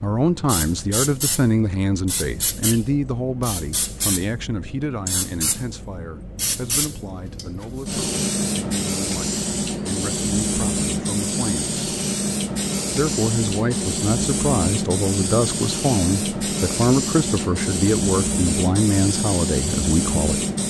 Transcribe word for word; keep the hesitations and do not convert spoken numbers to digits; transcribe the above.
our own times, the art of defending the hands and face, and indeed the whole body, from the action of heated iron and intense fire, has been applied to the noblest purposes of life, in rescuing property from the flames. Therefore his wife was not surprised, although the dusk was falling, that Farmer Christopher should be at work in the blind man's holiday, as we call it.